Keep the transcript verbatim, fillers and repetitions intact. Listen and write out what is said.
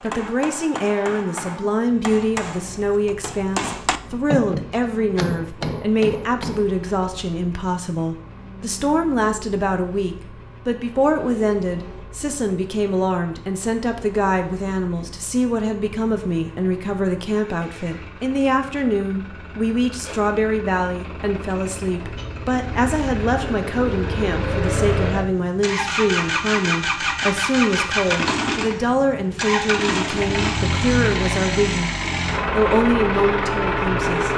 But the bracing air and the sublime beauty of the snowy expanse thrilled every nerve and made absolute exhaustion impossible. The storm lasted about a week, but before it was ended, Sisson became alarmed and sent up the guide with animals to see what had become of me and recover the camp outfit. In the afternoon, we reached Strawberry Valley and fell asleep. But as I had left my coat in camp for the sake of having my limbs free and climbing, I soon was cold. For the duller and fainter we became, the clearer was our vision, though only in momentary glimpses.